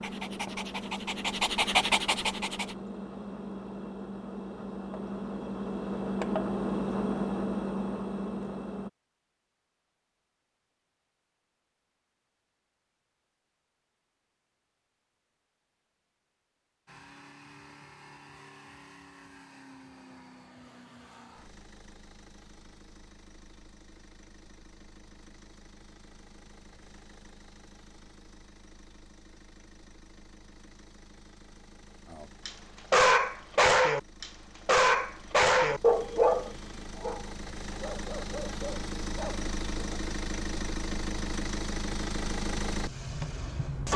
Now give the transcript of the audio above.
(no speech)